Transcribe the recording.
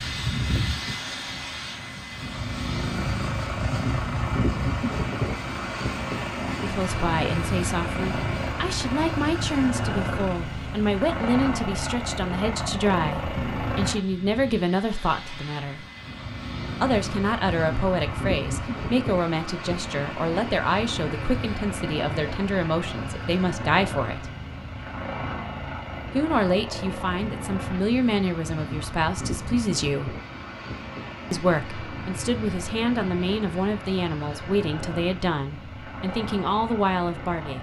He goes by and say softly, "I should like my churns to be full, and my wet linen to be stretched on the hedge to dry," and she need never give another thought to the matter. Others cannot utter a poetic phrase, make a romantic gesture, or let their eyes show the quick intensity of their tender emotions if they must die for it. Soon or late you find that some familiar mannerism of your spouse displeases you. His work, and stood with his hand on the mane of one of the animals, waiting till they had done, and thinking all the while of Bargaic.